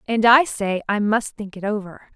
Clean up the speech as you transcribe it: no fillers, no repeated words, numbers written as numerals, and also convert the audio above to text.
And I say I must think it over.